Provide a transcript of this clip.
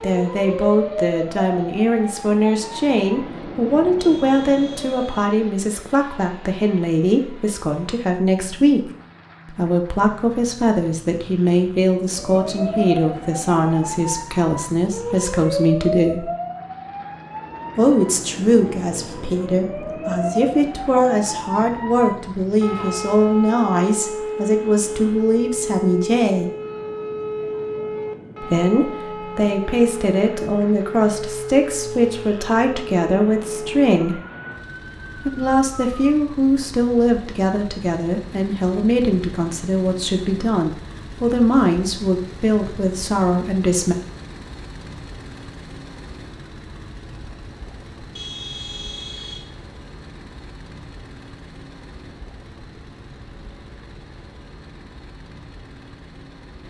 They bought the diamond earrings for Nurse Jane, who wanted to wear them to a party Mrs. Cluck-Cluck, the hen lady, was going to have next week. I will pluck off his feathers that he may feel the scorching heat of the sun, as his carelessness has caused me to do. Oh, it's true, gasped Peter, as if it were as hard work to believe his own eyes as it was to believe Sammy Jay. Then they pasted it on the crossed sticks, which were tied together with string. At last the few who still lived gathered together and held a meeting to consider what should be done, for their minds were filled with sorrow and dismay.